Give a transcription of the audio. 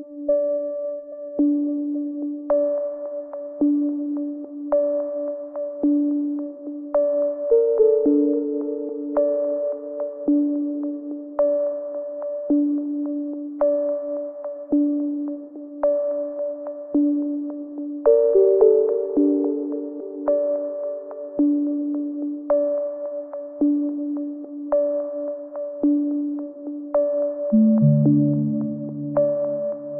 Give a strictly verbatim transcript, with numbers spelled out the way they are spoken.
(no speech)